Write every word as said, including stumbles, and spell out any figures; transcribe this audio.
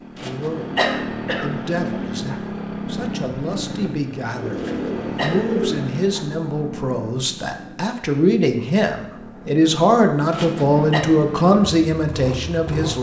Lo, the devil's such a lusty beguiler moves in his nimble prose that after reading him it is hard not to fall into a clumsy imitation of his